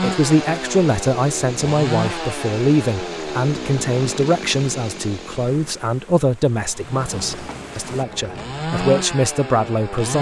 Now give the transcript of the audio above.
It was the extra letter I sent to my wife before leaving, and contains directions as to clothes and other domestic matters. Lecture, at which Mr. Bradlow presides.